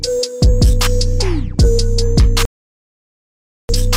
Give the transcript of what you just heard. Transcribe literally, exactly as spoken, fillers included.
(no speech)